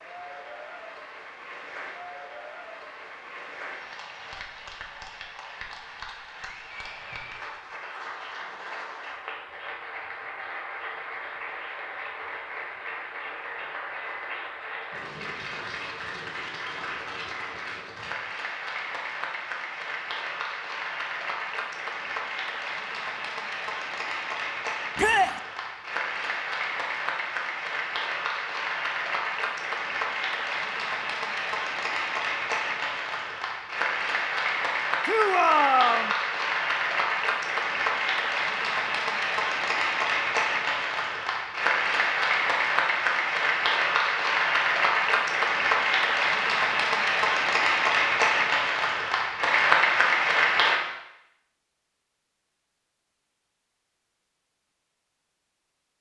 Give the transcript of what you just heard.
(no speech)